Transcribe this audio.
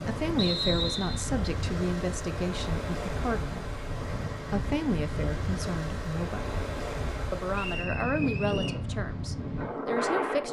A family affair was not subject to reinvestigation of the Cardinal. A family affair concerned nobody. A barometer are only relative terms. There is no fixed